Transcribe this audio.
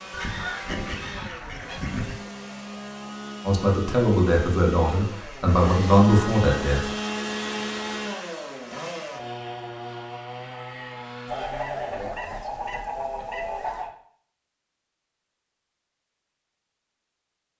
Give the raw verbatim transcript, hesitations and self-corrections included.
Also, by the terrible death of their daughter, and by what had gone before that death.